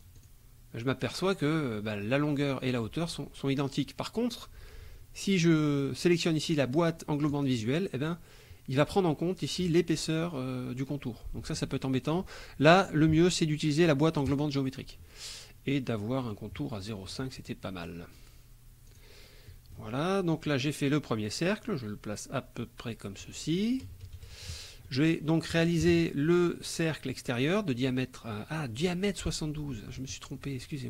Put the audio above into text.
je m'aperçois que la longueur et la hauteur sont identiques. Par contre, si je sélectionne ici la boîte englobante visuelle, il va prendre en compte ici l'épaisseur du contour. Donc ça peut être embêtant. Là, le mieux, c'est d'utiliser la boîte englobante géométrique. Et d'avoir un contour à 0,5, c'était pas mal. Voilà, donc là j'ai fait le premier cercle, je le place à peu près comme ceci. Je vais donc réaliser le cercle extérieur de diamètre... diamètre 72, je me suis trompé, excusez-moi.